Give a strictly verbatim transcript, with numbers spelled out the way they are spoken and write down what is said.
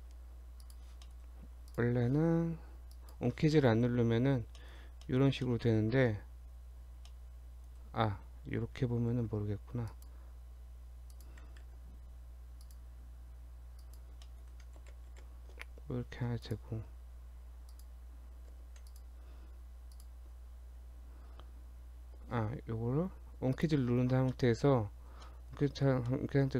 원래는 온키즈를 안 누르면은 이런 식으로 되는데, 아 이렇게 보면은 모르겠구나. 이렇게 해야 되고, 아 요거를 온키즈를 누른 상태에서 온키즈 상태